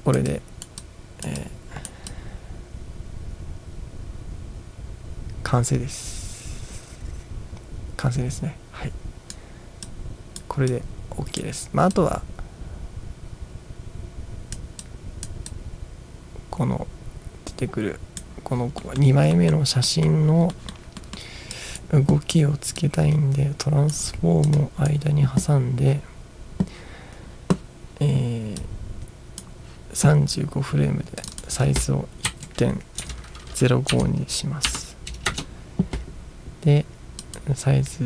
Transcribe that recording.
これで、完成です。完成ですね。はい。これで OK です。あとは、この出てくる、この2枚目の写真の動きをつけたいんで、トランスフォームを間に挟んで、35フレームでサイズを 1.05 にします。で、サイズ